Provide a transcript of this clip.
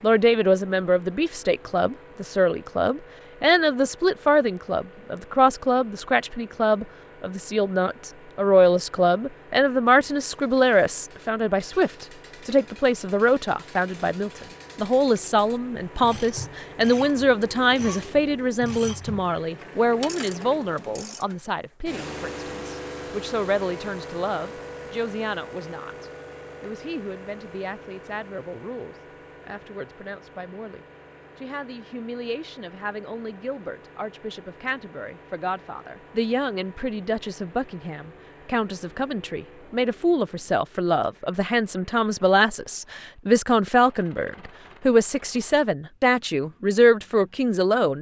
Lord David was a member of the Beefsteak Club, the Surly Club, and of the Split Farthing Club, of the Cross Club, the Scratchpenny Club, of the Sealed Knot, a Royalist club, and of the Martinus Scribbularis, founded by Swift, to take the place of the Rota, founded by Milton. The whole is solemn and pompous, and the Windsor of the time has a faded resemblance to Marley, where a woman is vulnerable, on the side of pity, for instance, which so readily turns to love. Josiana was not. It was he who invented the athlete's admirable rules, afterwards pronounced by Morley. She had the humiliation of having only Gilbert, Archbishop of Canterbury, for godfather. The young and pretty Duchess of Buckingham, Countess of Coventry, made a fool of herself for love of the handsome Thomas Bellasis, Viscount Falconberg, who was 67, statue, reserved for kings alone,